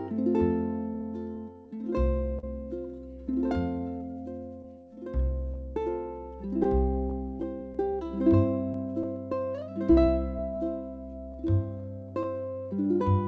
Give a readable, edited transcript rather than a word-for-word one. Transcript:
(no speech)